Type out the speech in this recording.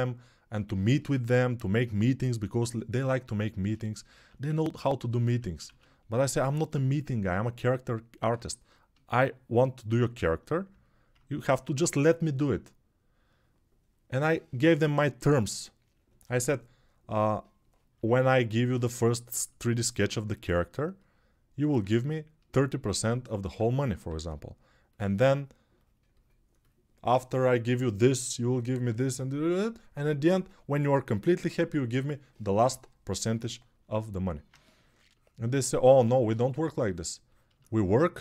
and to meet with them, to make meetings, because they like to make meetings. They know how to do meetings. But I say, I'm not a meeting guy, I'm a character artist. I want to do your character. You have to just let me do it. And I gave them my terms. I said, when I give you the first 3D sketch of the character, you will give me 30% of the whole money, for example. And then after I give you this, you will give me this, and at the end, when you are completely happy, you give me the last percentage of the money. And they say, oh no, we don't work like this. We work